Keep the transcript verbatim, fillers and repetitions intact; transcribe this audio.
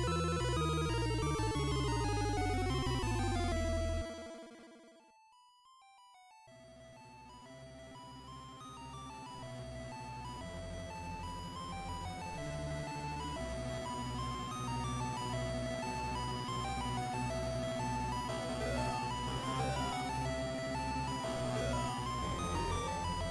(no speech)